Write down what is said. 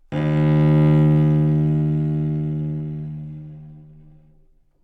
(no speech)